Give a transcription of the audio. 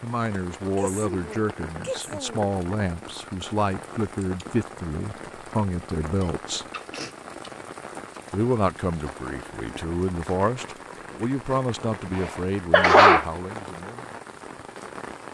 The miners wore leather jerkins and small lamps whose light flickered fitfully, hung at their belts. "We will not come to grief, we two, in the forest. Will you promise not to be afraid when you hear howlings and men?"